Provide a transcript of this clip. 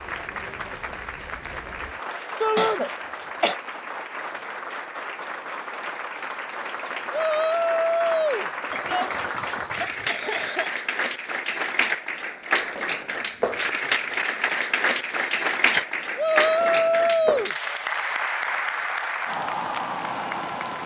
(no speech)